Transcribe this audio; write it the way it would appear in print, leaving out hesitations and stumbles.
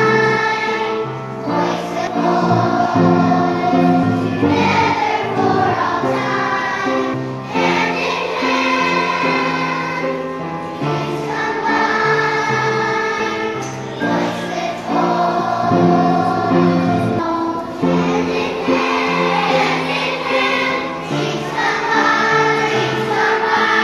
(no speech)